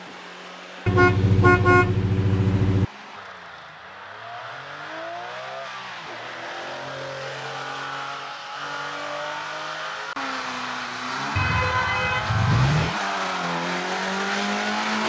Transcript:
(no speech)